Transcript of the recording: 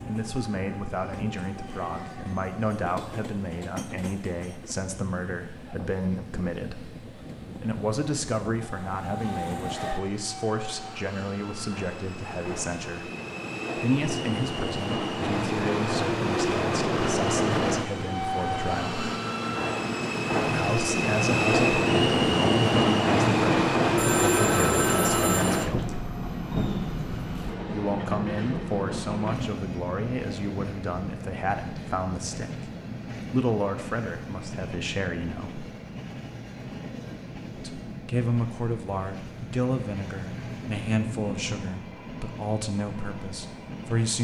and this was made without any journey to Prague, and might no doubt have been made on any day since the murder had been committed. And it was a discovery for not having made which the police force generally was subjected to heavy censure. Phineas and his prison was materially circumstanced precisely as it had been before the trial. The house as a house of You won't come in for so much of the glory as you would have done if they hadn't found the stick. Little Lord Frederick must have his share, you know. Gave him a quart of lard, a gill of vinegar, and a handful of sugar, but all to no purpose, for he soon